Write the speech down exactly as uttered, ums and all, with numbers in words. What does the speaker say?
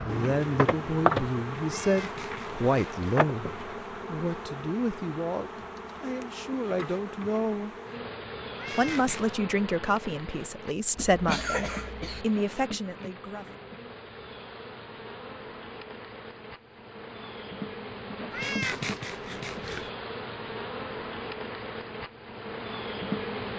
Then Little Boy Blue, he said quite low, "What to do with you all, I am sure I don't know." "One must let you drink your coffee in peace, at least," said Muffin, in the affectionately gruff.